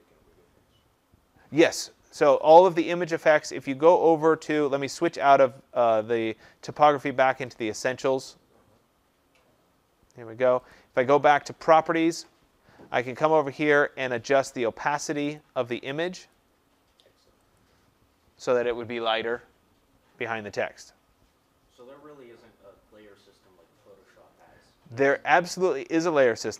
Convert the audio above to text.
Yes. So all of the image effects, if you go over to, let me switch out of the topography back into the essentials. Here we go. If I go back to properties, I can come over here and adjust the opacity of the image so that it would be lighter behind the text. So there really isn't a layer system like Photoshop has? There absolutely is a layer system.